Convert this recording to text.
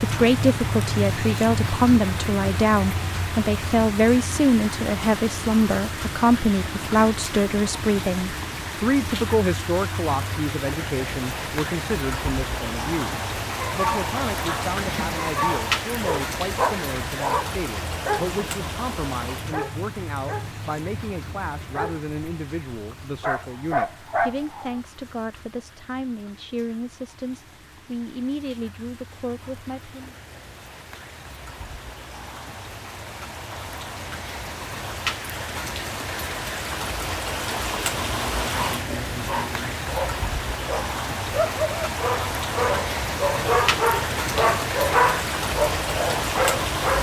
With great difficulty I prevailed upon them to lie down, and they fell very soon into a heavy slumber, accompanied with loud stertorous breathing. 3 typical historic philosophies of education were considered from this point of view. The Platonic was found to have an ideal formally quite similar to that stated, but which was compromised in its working out by making a class rather than an individual the social unit. Giving thanks to God for this timely and cheering assistance, we immediately drew the cork with my pen.